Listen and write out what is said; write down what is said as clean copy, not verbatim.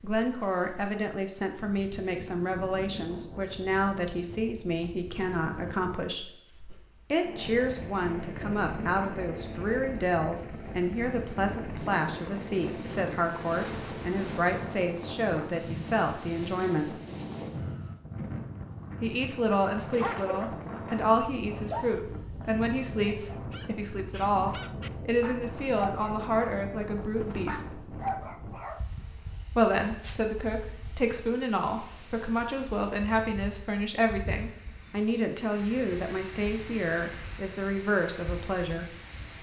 Glencore evidently sent for me to make some revelations which now that he sees me he cannot accomplish. It cheers one to come up out of those dreary dells and hear the pleasant plash of the sea," said Harcourt, and his bright face showed that he felt the enjoyment. "He eats little and sleeps little, and all he eats is fruit, and when he sleeps, if he sleeps at all, it is in the field on the hard earth like a brute beast." "Well then," said the cook, "take spoon and all, for Camacho's wealth and happiness furnish everything." "I needn't tell you that my stay here is the reverse of a pleasure."